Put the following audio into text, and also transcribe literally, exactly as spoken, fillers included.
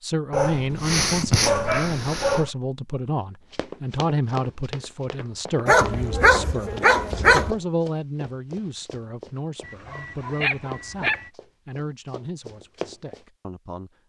Sir Owain uncoiled something there and helped Percival to put it on, and taught him how to put his foot in the stirrup and use the spur. But Percival had never used stirrup nor spur, but rode without saddle, and urged on his horse with a stick. Upon